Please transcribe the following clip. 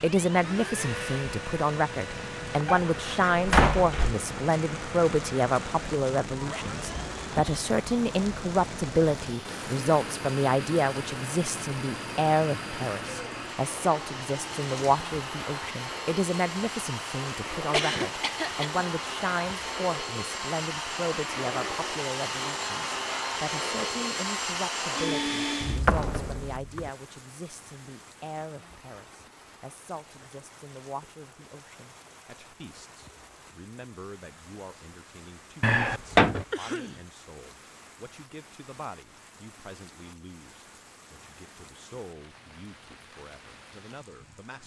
It is a magnificent thing to put on record, and one which shines forth in the splendid probity of our popular revolutions, that a certain incorruptibility results from the idea which exists in the air of Paris, as salt exists in the water of the ocean. It is a magnificent thing to put on record, and one which shines forth in the splendid probity of our popular revolutions, that a certain incorruptibility results from the idea which exists in the air of Paris, as salt exists in the water of the ocean. At feasts, remember that you are entertaining two guests, body and soul. What you give to the body, you presently lose. What you give to the soul, you keep forever. Of another, the master